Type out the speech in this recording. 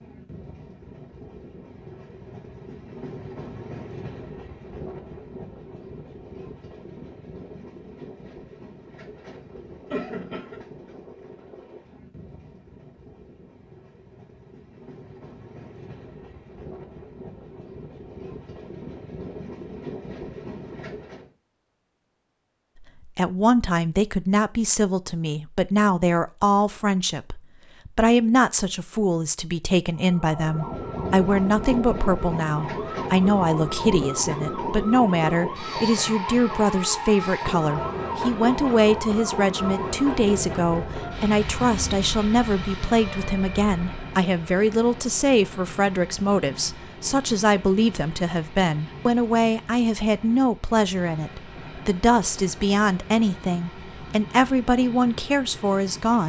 At one time they could not be civil to me, but now they are all friendship. But I am not such a fool as to be taken in by them. I wear nothing but purple now. I know I look hideous in it, but no matter, it is your dear brother's favorite color. He went away to his regiment 2 days ago, and I trust I shall never be plagued with him again. I have very little to say for Frederick's motives, such as I believe them to have been. When away, I have had no pleasure in it. The dust is beyond anything, and everybody one cares for is gone.